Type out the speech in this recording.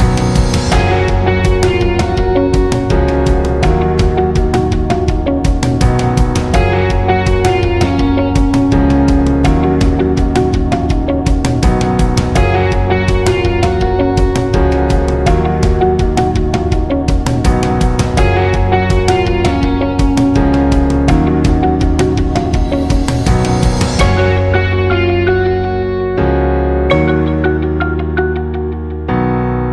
(no speech)